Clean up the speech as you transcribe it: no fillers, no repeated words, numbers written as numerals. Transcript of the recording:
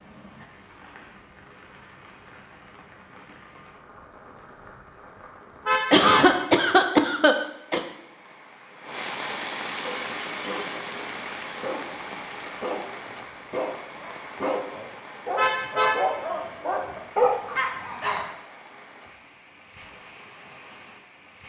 (no speech)